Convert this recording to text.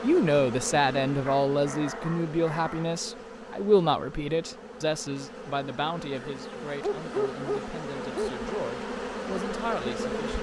You know the sad end of all Leslie's connubial happiness. I will not repeat it. Possesses, by the bounty of his great uncle, independent of Sir George, was entirely sufficient.